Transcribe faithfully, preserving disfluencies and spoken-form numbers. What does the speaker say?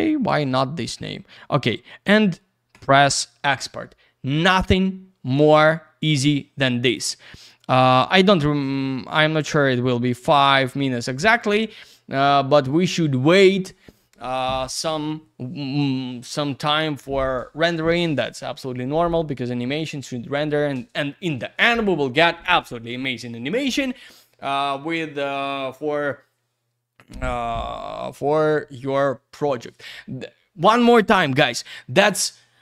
Why not this name? Okay, and press export. Nothing more easy than this. Uh, I don't, rem I'm not sure it will be five minutes exactly, uh, but we should wait uh, some, mm, some time for rendering. That's absolutely normal because animation should render, and, and in the end we will get absolutely amazing animation uh, with, uh, for, uh, for your project. One more time, guys, that's